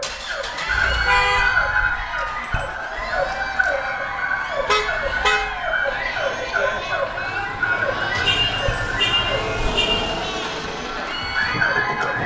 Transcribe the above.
(no speech)